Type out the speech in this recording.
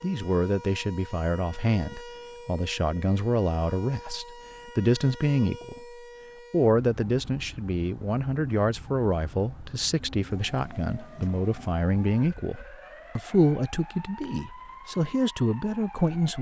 These were that they should be fired offhand, while the shotguns were allowed a rest, the distance being equal; or that the distance should be 100 yards for a rifle to 60 for the shotgun, the mode of firing being equal. "A fool I took you to be, so here's to a better acquaintance